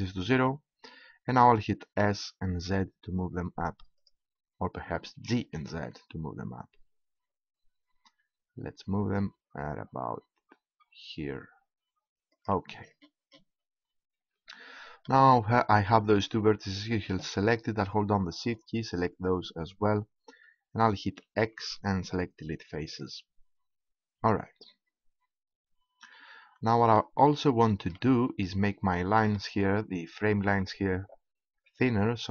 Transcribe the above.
this to 0, and now I'll hit S and Z to move them up, or perhaps D and Z to move them up. Let's move them at about here. Okay. Now I have those two vertices here selected. I'll hold down the Shift key, select those as well, and I'll hit X and select Delete Faces. Alright. Now what I also want to do is make my lines here, the frame lines here, thinner, so